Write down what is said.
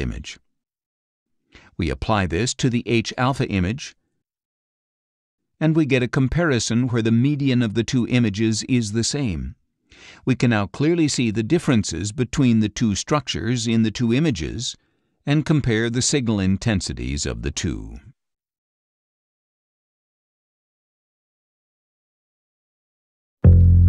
image. We apply this to the H-alpha image, and we get a comparison where the median of the two images is the same. We can now clearly see the differences between the two structures in the two images and compare the signal intensities of the two.